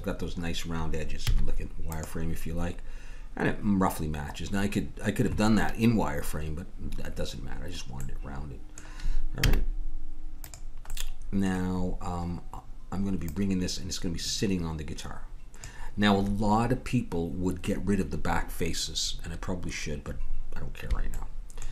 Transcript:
Got those nice round edges. You can look at wireframe if you like, and it roughly matches. Now I could have done that in wireframe, but that doesn't matter. I just wanted it rounded. All right. Now I'm going to be bringing this, and it's going to be sitting on the guitar. Now a lot of people would get rid of the back faces, and I probably should, but I don't care right now.